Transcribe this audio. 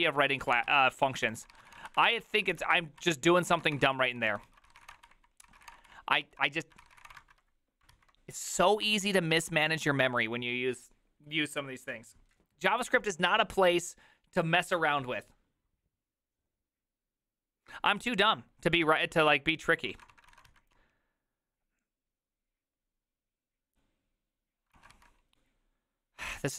of writing functions. I think I'm just doing something dumb right in there. It's so easy to mismanage your memory when you use some of these things. JavaScript is not a place to mess around with. I'm too dumb to be be tricky. This